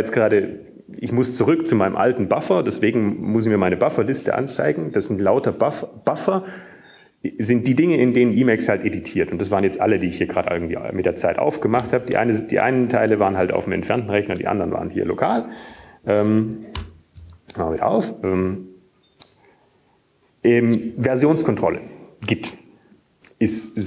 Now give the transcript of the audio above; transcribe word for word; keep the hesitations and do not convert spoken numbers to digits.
Jetzt gerade, ich muss zurück zu meinem alten Buffer, deswegen muss ich mir meine Bufferliste anzeigen. Das sind lauter Buff Buffer, sind die Dinge, in denen Emacs halt editiert. Und das waren jetzt alle, die ich hier gerade irgendwie mit der Zeit aufgemacht habe. Die, eine, die einen Teile waren halt auf dem entfernten Rechner, die anderen waren hier lokal. Ähm, machen wir wieder auf. Ähm, ähm, Versionskontrolle, Git, ist